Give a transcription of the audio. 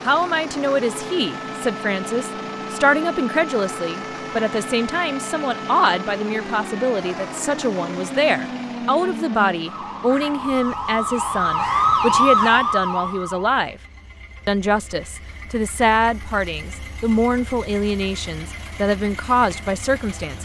"How am I to know it is he?" said Francis, starting up incredulously, but at the same time somewhat awed by the mere possibility that such a one was there, out of the body, owning him as his son, which he had not done while he was alive. Done justice to the sad partings, the mournful alienations that have been caused by circumstances.